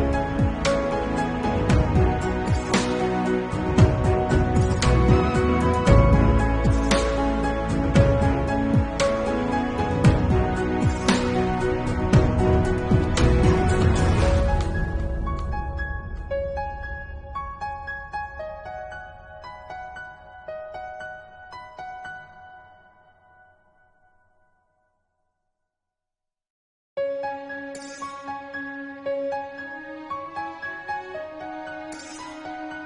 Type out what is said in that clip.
(no speech)